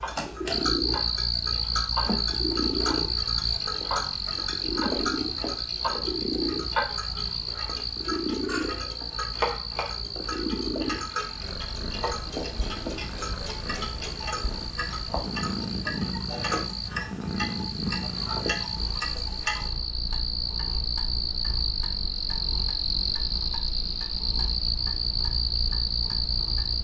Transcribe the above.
(no speech)